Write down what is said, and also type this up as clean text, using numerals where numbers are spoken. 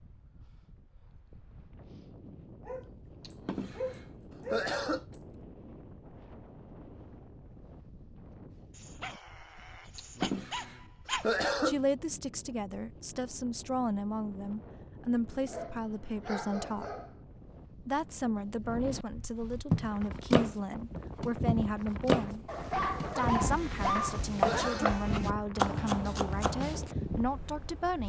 She laid the sticks together, stuffed some straw in among them, and then placed the pile of papers on top. That summer, the Burneys went to the little town of Keyes Lynn, where Fanny had been born. Found some parents letting their children run wild and become novel writers, but not Dr. Burney.